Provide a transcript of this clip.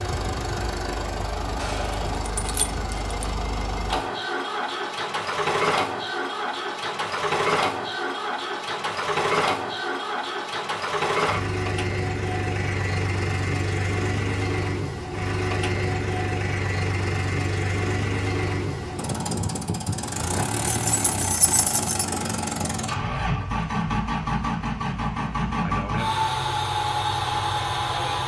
(no speech)